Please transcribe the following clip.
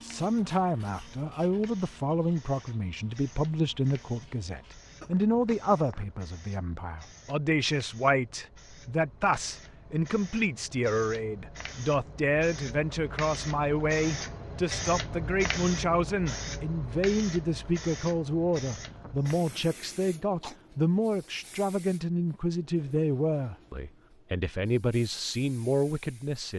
Some time after, I ordered the following proclamation to be published in the Court Gazette, and in all the other papers of the Empire. Audacious wight, that thus, in complete steerade, doth dare to venture across my way, to stop the great Munchausen. In vain did the speaker call to order. The more checks they got, the more extravagant and inquisitive they were. And if anybody's seen more wickedness